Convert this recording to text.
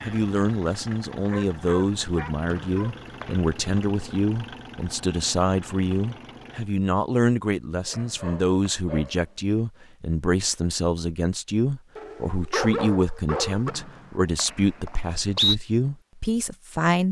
Have you learned lessons only of those who admired you, and were tender with you, and stood aside for you? Have you not learned great lessons from those who reject you, and brace themselves against you, or who treat you with contempt, or dispute the passage with you? Piece of fine